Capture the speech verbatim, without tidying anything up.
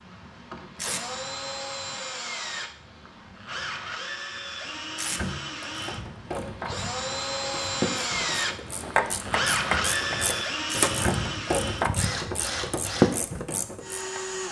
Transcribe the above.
(no speech)